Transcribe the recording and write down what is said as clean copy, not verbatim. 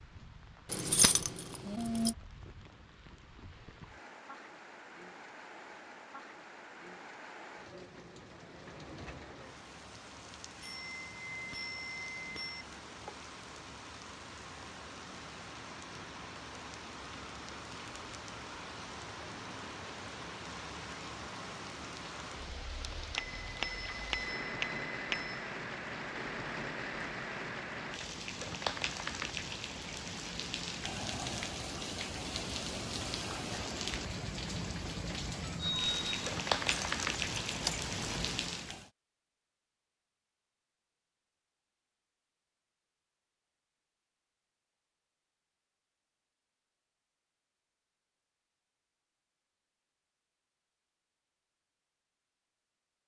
(no speech)